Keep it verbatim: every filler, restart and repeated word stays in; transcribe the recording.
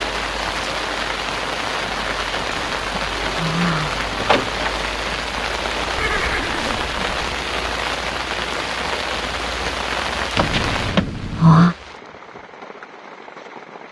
(no speech)